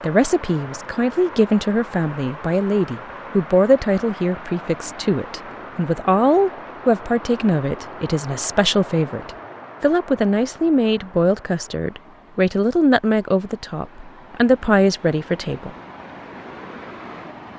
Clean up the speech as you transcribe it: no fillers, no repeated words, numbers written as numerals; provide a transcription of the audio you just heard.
The recipe was kindly given to her family by a lady who bore the title here prefixed to it, and with all who have partaken of it, it is an especial favourite. Fill up with a nicely made boiled custard, grate a little nutmeg over the top, and the pie is ready for table.